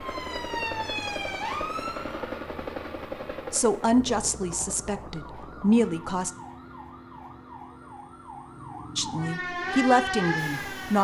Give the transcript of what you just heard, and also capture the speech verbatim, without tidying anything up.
So unjustly suspected, nearly cost. He left England.